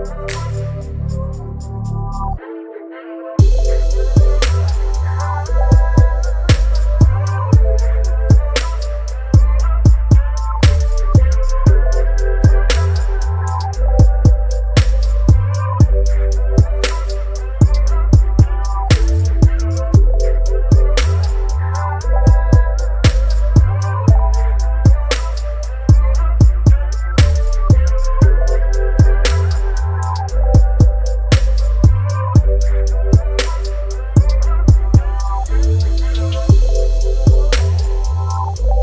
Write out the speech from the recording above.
(no speech)